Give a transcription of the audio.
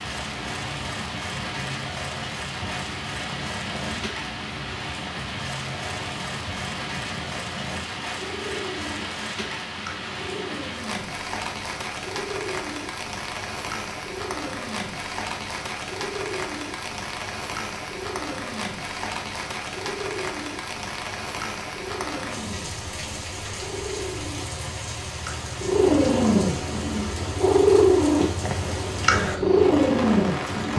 (no speech)